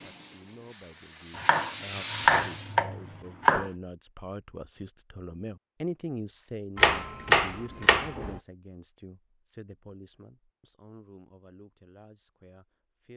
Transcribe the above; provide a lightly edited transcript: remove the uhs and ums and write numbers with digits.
Bernard's power to assist Tolomeo. Anything you say now could be used as evidence against you, said the policeman. His own room overlooked a large square